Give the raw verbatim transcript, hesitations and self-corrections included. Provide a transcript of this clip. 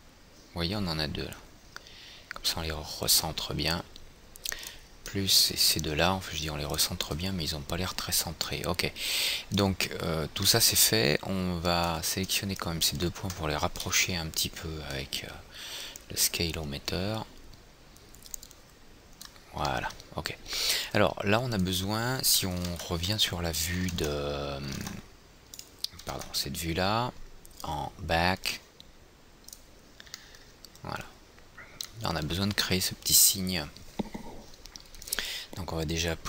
Vous voyez, on en a deux là. Comme ça on les recentre bien. Plus ces deux là, enfin, je dis on les recentre bien, mais ils n'ont pas l'air très centrés. Ok, donc euh, tout ça c'est fait. On va sélectionner quand même ces deux points pour les rapprocher un petit peu avec euh, le scaleometer. Voilà, ok. Alors là on a besoin, si on revient sur la vue de... Pardon, cette vue là, en back. Voilà. Là on a besoin de créer ce petit signe. Donc on va déjà